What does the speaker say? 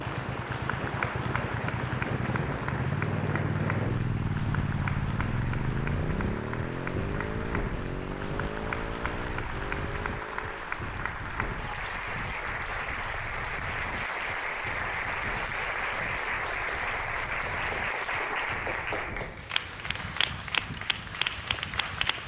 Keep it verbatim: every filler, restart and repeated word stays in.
(no speech)